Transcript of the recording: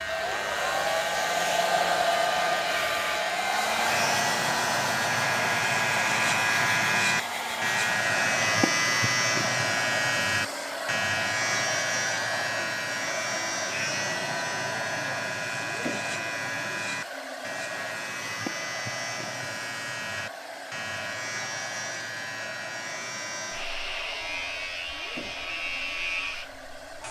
(no speech)